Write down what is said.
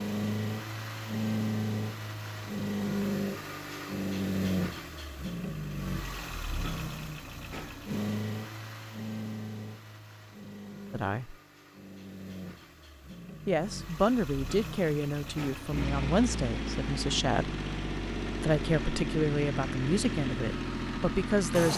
Said I. Yes, Bunderby did carry a note to you from me on Wednesday, said Mrs. Shadd. That I care particularly about the music end of it, but because there is